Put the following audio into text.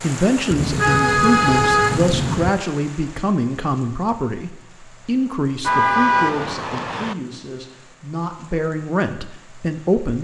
Inventions and improvements thus gradually becoming common property increase the free goods and free uses not bearing rent and open